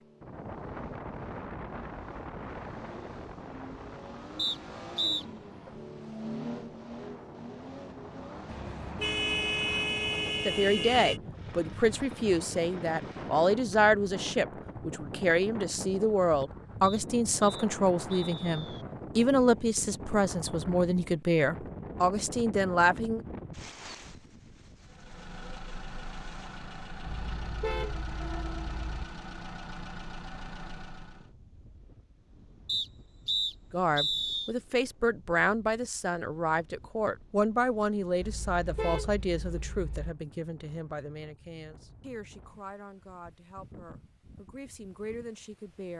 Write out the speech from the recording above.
That very day, but the prince refused, saying that all he desired was a ship which would carry him to see the world. Augustine's self-control was leaving him. Even Alypius' presence was more than he could bear. Augustine then, laughing, garb, with a face burnt brown by the sun, arrived at court. One by one he laid aside the false ideas of the truth that had been given to him by the Manichaeans. Here she cried on God to help her. Her grief seemed greater than she could bear.